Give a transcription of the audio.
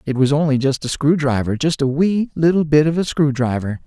It was only just a screwdriver, just a wee little bit of a screwdriver.